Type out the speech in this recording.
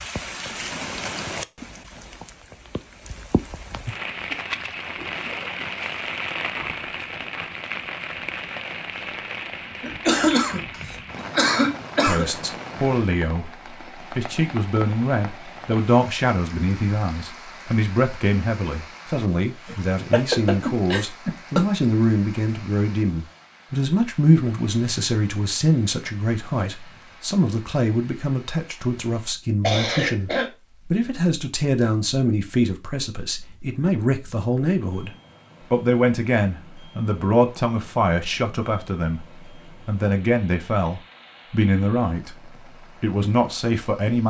Tourists. Poor Leo. His cheek was burning red. There were dark shadows beneath his eyes, and his breath came heavily. Suddenly, without any seeming cause, the light in the room began to grow dim. But as much movement was necessary to ascend such a great height, some of the clay would become attached to its rough skin by attrition. But if it has to tear down so many feet of precipice, it may wreck the whole neighbourhood. Up they went again, and the broad tongue of fire shot up after them, and then again they fell. Being in the right, it was not safe for any